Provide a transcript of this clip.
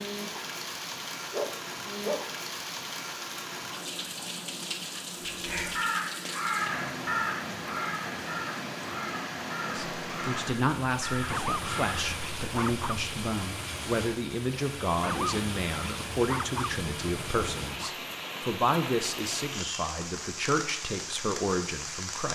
Which did not lacerate the flesh, but only crushed the bone. Whether the image of God is in man according to the Trinity of persons. For by this is signified that the Church takes her origin from Christ.